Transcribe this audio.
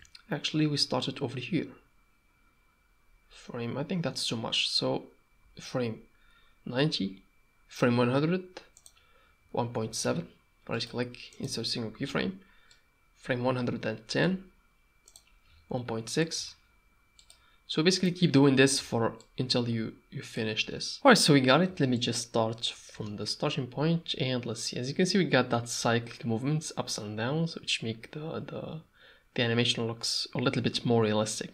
Actually, we started over here. Frame, I think that's too much. So frame 90, frame 100, 1.7, right click, insert single keyframe, frame 110, 1.6. So basically keep doing this until you finish this. All right, so we got it. Let me just start from the starting point and let's see. As you can see, we got that cyclic movements ups and downs, which make the animation looks a little bit more realistic.